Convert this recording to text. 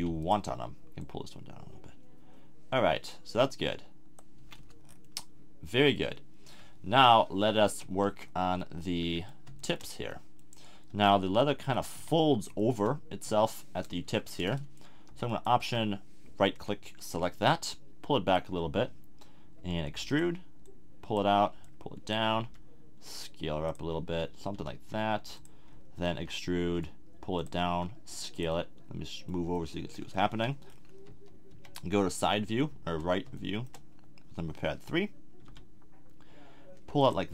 you want on them. I can pull this one down a little bit. All right, so that's good. Very good. Now let us work on the tips here. Now the leather kind of folds over itself at the tips here. So I'm going to option right click, select that, pull it back a little bit, and extrude, pull it out, pull it down, scale it up a little bit, something like that. Then extrude, pull it down, scale it. Let me just move over so you can see what's happening. Go to side view, or right view, number pad 3. Pull out like